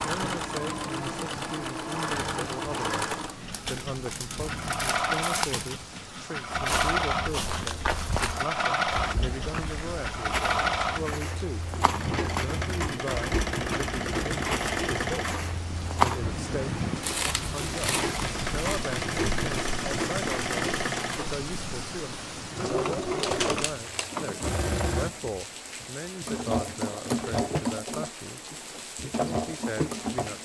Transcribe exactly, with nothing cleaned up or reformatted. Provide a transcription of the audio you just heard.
Under compulsion, external causes, treats can food or fill effect. The latter may be done in a variety of ways. Well, we do. Mercury by in its state, unjust. There are benefits outside our body which are useful to us. Therefore, men use the cards now are afraid to their fashies, which cannot be said to be not